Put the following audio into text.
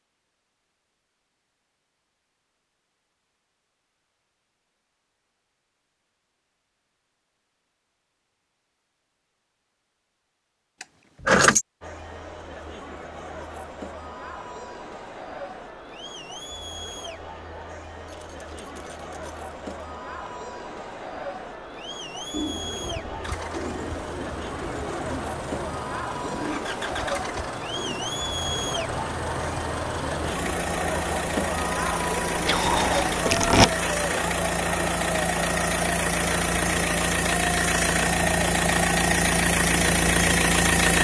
(no speech)